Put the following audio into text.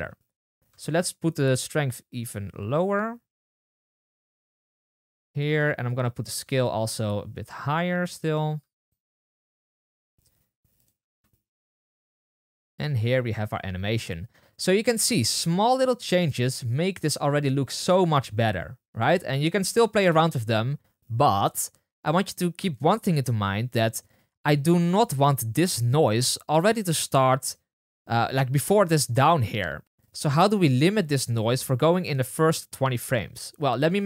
There. So let's put the strength even lower. Here, and I'm going to put the scale also a bit higher still. And here we have our animation. So you can see small little changes make this already look so much better, right? And you can still play around with them, but I want you to keep one thing into mind, that I do not want this noise already to start like before this down here. So how do we limit this noise for going in the first 20 frames? Well, let me